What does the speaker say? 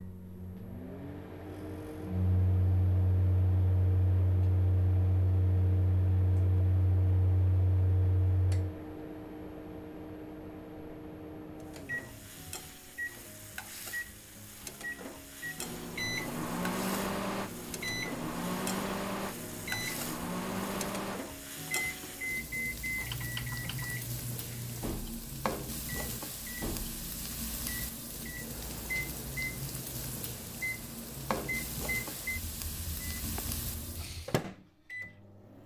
(no speech)